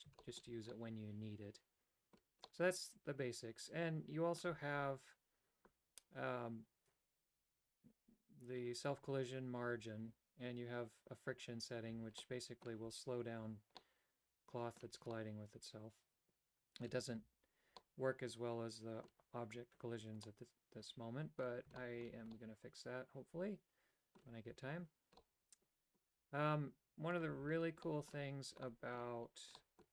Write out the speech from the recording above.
Just use it when you need it. So that's the basics. And you also have the self-collision margin, and you have a friction setting, which basically will slow down cloth that's colliding with itself. It doesn't work as well as the object collisions at this moment, but I am going to fix that hopefully when I get time. One of the really cool things about